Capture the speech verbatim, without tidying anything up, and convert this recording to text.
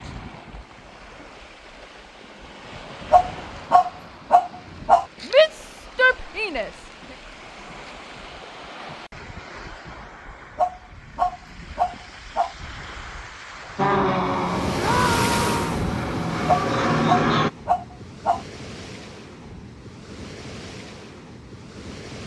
Mister Penis!